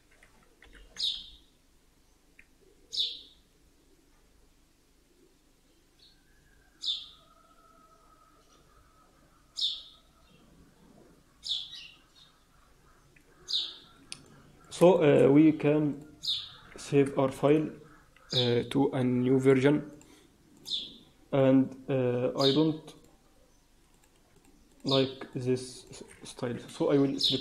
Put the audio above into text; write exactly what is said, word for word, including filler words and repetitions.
So uh, we can save our file uh, to a new version, and uh, I don't like this style, so I will